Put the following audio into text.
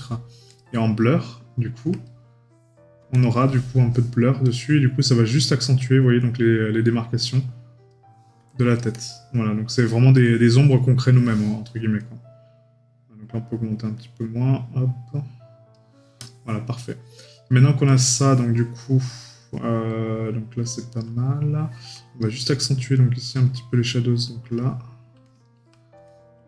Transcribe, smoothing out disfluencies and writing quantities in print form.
et en blur, du coup. On aura du coup un peu de blur dessus, et du coup ça va juste accentuer, vous voyez, donc les démarcations de la tête. Voilà, donc c'est vraiment des ombres qu'on crée nous-mêmes, entre guillemets, quoi. Donc là on peut augmenter un petit peu moins, hop. Voilà, parfait. Maintenant qu'on a ça, donc du coup, donc là c'est pas mal. On va juste accentuer donc ici un petit peu les shadows, donc là.